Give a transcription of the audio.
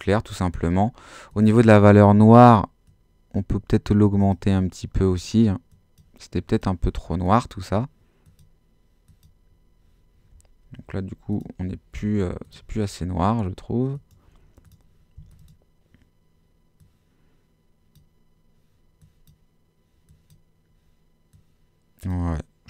clair tout simplement. Au niveau de la valeur noire, on peut peut-être l'augmenter un petit peu aussi. C'était peut-être un peu trop noir tout ça. Donc là du coup on n'est plus, c'est plus assez noir je trouve. Ouais,